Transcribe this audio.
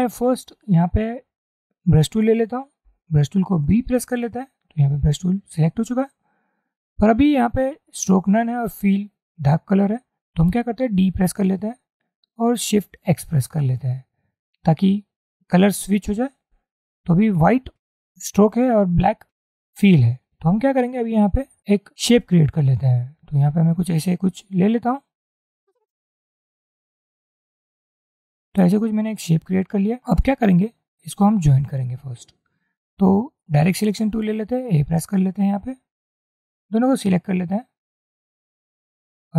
First यहाँ पे brush tool ले लेता हूँ, ब्रश टूल को B प्रेस कर लेता है तो यहाँ पे ब्रश टूल सिलेक्ट हो चुका है। पर अभी यहाँ पे स्ट्रोक नन है और फील डार्क कलर है तो हम क्या करते हैं D प्रेस कर लेते हैं और शिफ्ट X प्रेस कर लेते हैं ताकि कलर स्विच हो जाए। तो अभी वाइट स्ट्रोक है और ब्लैक फील है तो हम क्या करेंगे अभी यहाँ पे एक शेप क्रिएट कर लेते हैं। तो यहाँ पे मैं कुछ ऐसे कुछ ले लेता हूँ। तो ऐसे कुछ मैंने एक शेप क्रिएट कर लिया। अब क्या करेंगे इसको हम ज्वाइन करेंगे फर्स्ट। तो डायरेक्ट सिलेक्शन टूल ले लेते हैं, A प्रेस कर लेते हैं, यहाँ पे दोनों को सिलेक्ट कर लेते हैं